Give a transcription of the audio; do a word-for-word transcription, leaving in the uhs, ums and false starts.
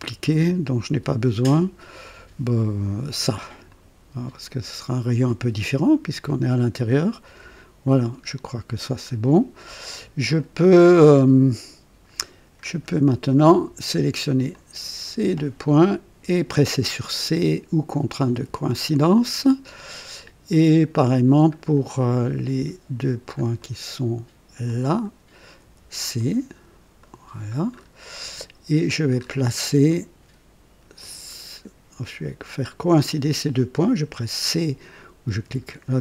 compliqué, dont je n'ai pas besoin, ben, ça. Parce que ce sera un rayon un peu différent, puisqu'on est à l'intérieur. Voilà, je crois que ça c'est bon. Je peux, euh, je peux maintenant sélectionner ces deux points et presser sur C ou contrainte de coïncidence. Et pareillement pour euh, les deux points qui sont là, C, voilà. Et je vais placer, je vais faire coïncider ces deux points, je presse C ou je clique là.